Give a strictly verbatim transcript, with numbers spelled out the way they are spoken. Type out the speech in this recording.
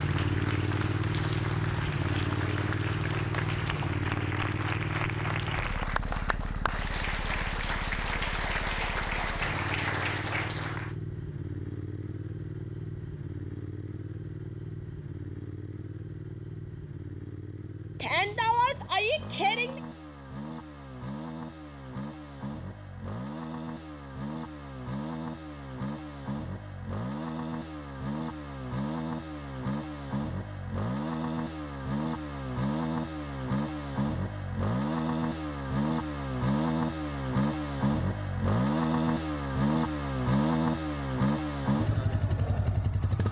Ten dollars? Are you kidding me?